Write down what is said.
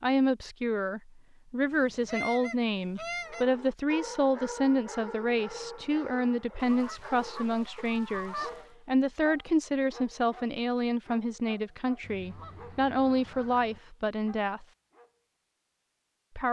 I am obscure. Rivers is an old name, but of the 3 sole descendants of the race, 2 earn the dependence crust among strangers, and the 3rd considers himself an alien from his native country, not only for life but in death.